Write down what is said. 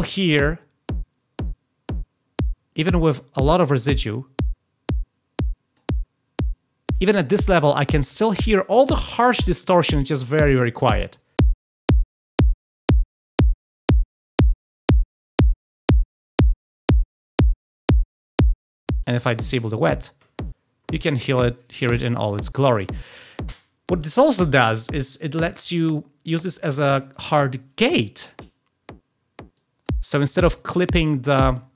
here, even with a lot of residue, even at this level, I can still hear all the harsh distortion, just very, very quiet. And if I disable the wet, you can hear it in all its glory. What this also does is it lets you use this as a hard gate. So instead of clipping the